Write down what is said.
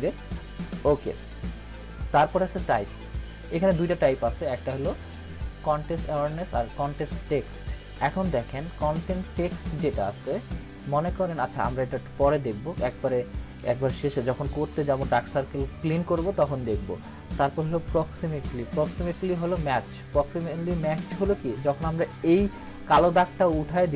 ওকে। তারপর আছে টাইপ। এখানে দুইটা টাইপ আছে, একটা হলো কন্টেক্সট অ্যাওয়ারনেস আর কন্টেক্সট টেক্সট। এখন দেখেন কন্টেন্ট টেক্সট যেটা আছে, মনে করেন আচ্ছা আমরা এটা পরে দেখব, একবার শেষে যখন করতে যাব ডার্ক সার্কেল ক্লিন করব তখন দেখব। তারপর হলো প্রক্সিমেটলি হলো ম্যাচ। প্রক্সিমেটলি ম্যাচ হলো কি, যখন আমরা এই কালো দাগটা উঠায়